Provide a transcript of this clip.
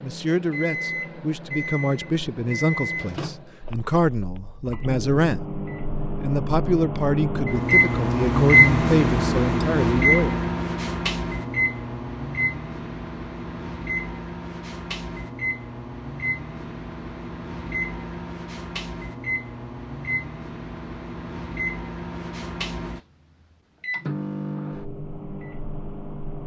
Monsieur de Retz wished to become archbishop in his uncle's place, and cardinal like Mazarin, and the popular party could with difficulty accord him favours so entirely royal.